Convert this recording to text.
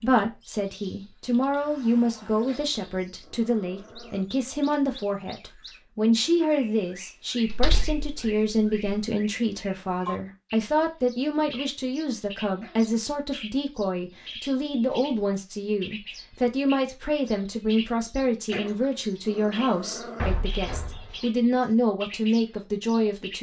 "But," said he, "tomorrow you must go with the shepherd to the lake and kiss him on the forehead." When she heard this, she burst into tears and began to entreat her father. "I thought that you might wish to use the cub as a sort of decoy to lead the old ones to you, that you might pray them to bring prosperity and virtue to your house," cried the guest, who did not know what to make of the joy of the